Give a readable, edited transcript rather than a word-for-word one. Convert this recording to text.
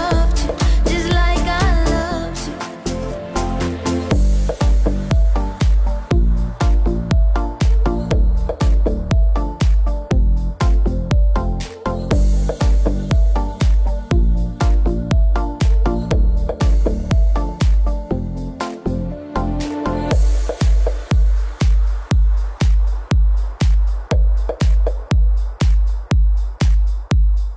(no speech)